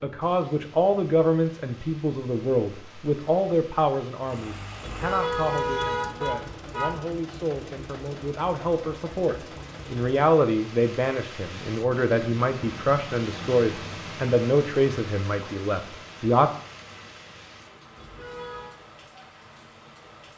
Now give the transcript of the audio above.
a cause which all the governments and peoples of the world, with all their powers and armies, cannot promulgate and spread. One holy soul can promote without help or support. In reality, they banished him in order that he might be crushed and destroyed, and that no trace of him might be left.